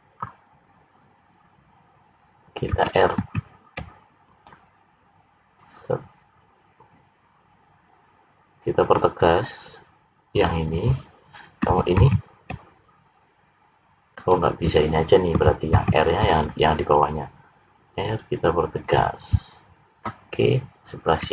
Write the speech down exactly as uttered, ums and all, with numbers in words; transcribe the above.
kita R set. Kita pertegas yang ini. Kalau ini kalau nggak bisa ini aja nih, berarti yang R nya yang yang di bawahnya R kita pertegas. Oke, sebelah sini